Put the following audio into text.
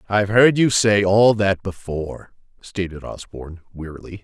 "I've heard you say all that before," stated Osborne wearily.